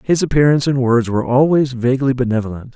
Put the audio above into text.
His appearance and words were always vaguely benevolent.